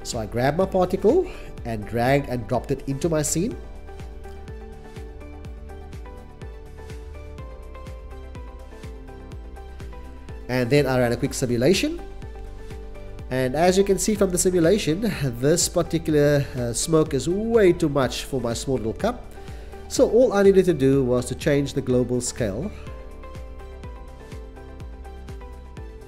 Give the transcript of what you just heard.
So I grabbed my particle and dragged and dropped it into my scene. And then I ran a quick simulation. And as you can see from the simulation, this particular smoke is way too much for my small little cup. So all I needed to do was to change the global scale.